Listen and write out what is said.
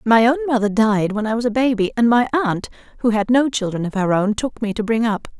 My own mother died when I was a baby, and my aunt, who had no children of her own, took me to bring up.